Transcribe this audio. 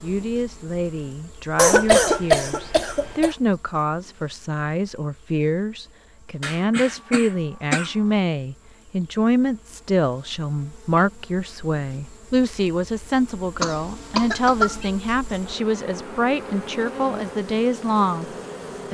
Beauteous lady, dry your tears. There's no cause for sighs or fears. Command as freely as you may. Enjoyment still shall mark your sway. Lucy was a sensible girl, and until this thing happened, she was as bright and cheerful as the day is long.